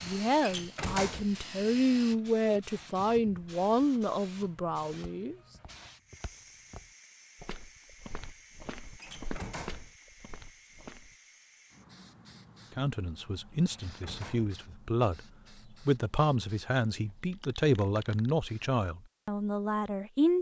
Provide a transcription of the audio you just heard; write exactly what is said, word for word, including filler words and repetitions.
Well, I can tell you where to find one of the brownies. Countenance was instantly suffused with blood. With the palms of his hands he beat the table like a naughty child. On the ladder, in